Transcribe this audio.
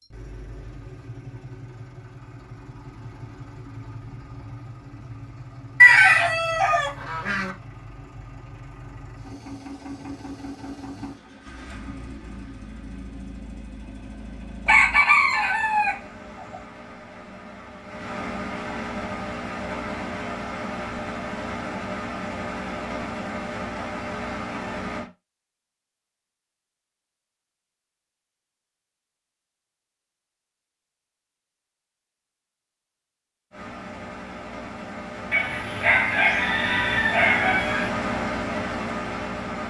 (no speech)